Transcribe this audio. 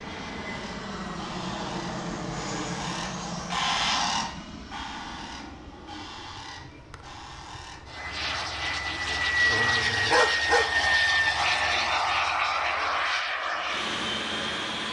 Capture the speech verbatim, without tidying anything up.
(no speech)